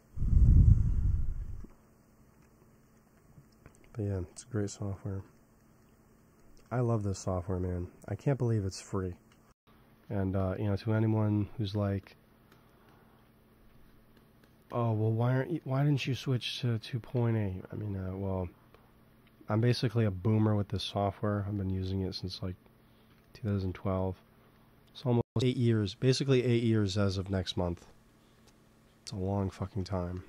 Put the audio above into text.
But yeah, it's great software. I love this software, man. I can't believe it's free. And, you know, to anyone who's like, oh, well, why didn't you switch to 2.8? I mean, well, I'm basically a boomer with this software. I've been using it since, like, 2012. It's almost 8 years. Basically 8 years as of next month. It's a long fucking time.